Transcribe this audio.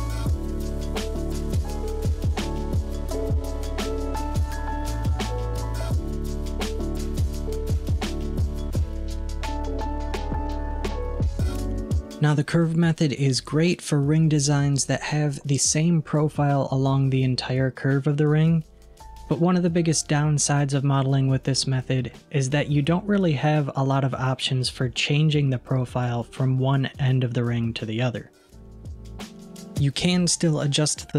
Now the curve method is great for ring designs that have the same profile along the entire curve of the ring, but one of the biggest downsides of modeling with this method is that you don't really have a lot of options for changing the profile from one end of the ring to the other. You can still adjust the